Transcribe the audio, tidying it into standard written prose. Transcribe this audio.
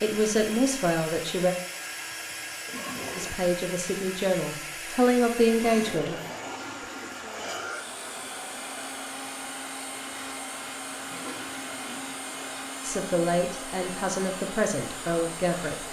It was at Moorvale that she read this page of the Sydney Journal, telling of the engagement. Of the late and cousin of the present, Earl of Gaverick.